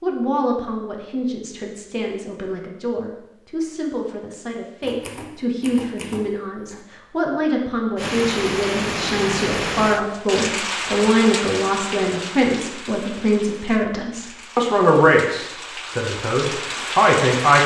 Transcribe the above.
What wall upon what hinges 'twixt stands open like a door? Too simple for the sight of faith, too huge for human eyes. What light upon what ancient way shines to a far-off goal, the line of the lost land of prince, or the plains of paradise? Let's run a race, said the toad. I think I